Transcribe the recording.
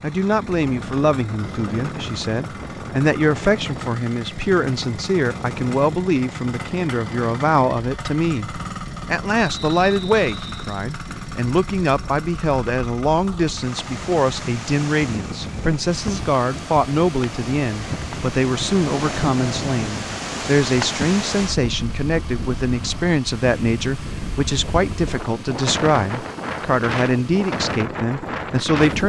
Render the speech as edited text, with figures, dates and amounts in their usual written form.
"I do not blame you for loving him, Fubia," she said, "and that your affection for him is pure and sincere I can well believe from the candor of your avowal of it to me." "At last the lighted way!" he cried, and looking up I beheld at a long distance before us a dim radiance. Princess Asgard fought nobly to the end, but they were soon overcome and slain. There is a strange sensation connected with an experience of that nature which is quite difficult to describe. Carter had indeed escaped them, and so they turned